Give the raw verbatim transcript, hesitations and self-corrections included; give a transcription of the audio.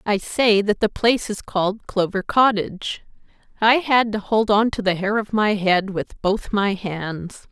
I say that the place is called Clover Cottage. I had to hold on to the hair of my head with both my hands.